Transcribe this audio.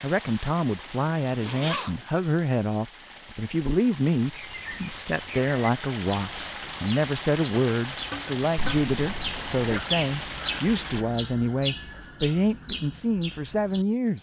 I reckon Tom would fly at his aunt and hug her head off, but if you believe me, he sat there like a rock and never said a word. He liked Jupiter, so they say, used to was anyway, but he ain't been seen for 7 years.